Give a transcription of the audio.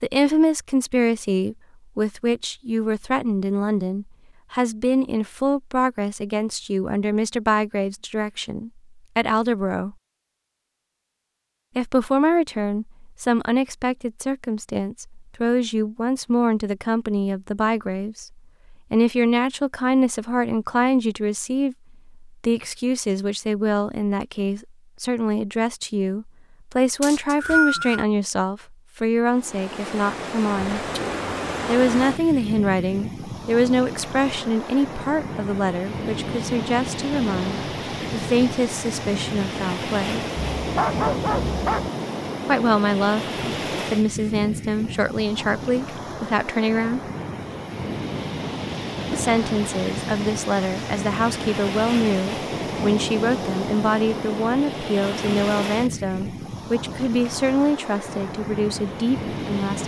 The infamous conspiracy with which you were threatened in London has been in full progress against you under Mr. Bygrave's direction at Aldeburgh. If before my return some unexpected circumstance throws you once more into the company of the Bygraves, and if your natural kindness of heart inclines you to receive the excuses which they will, in that case, certainly address to you, place one trifling restraint on yourself, for your own sake, if not for mine. There was nothing in the handwriting, there was no expression in any part of the letter which could suggest to your mind the faintest suspicion of foul play. "Quite well, my love," said Mrs. Vanstone, shortly and sharply, without turning round. The sentences of this letter, as the housekeeper well knew when she wrote them, embodied the one appeal to Noel Vanstone which could be certainly trusted to produce a deep and lasting